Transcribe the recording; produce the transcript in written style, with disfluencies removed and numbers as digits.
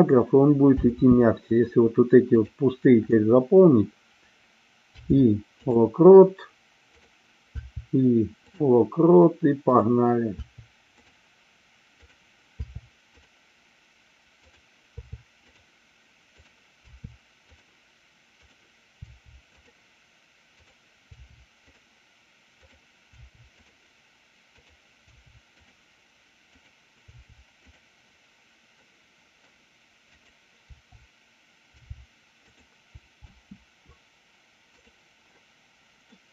параграф, он будет идти мягче. Если вот эти вот пустые теперь заполнить, и локрот, и погнали.